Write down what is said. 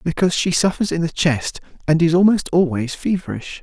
because she suffers in the chest and is almost always feverish.